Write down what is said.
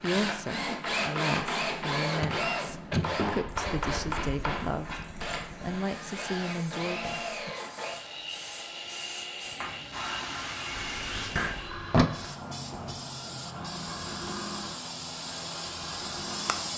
He also, alas, laments he cooked the dishes David loved, and likes to see him enjoy them.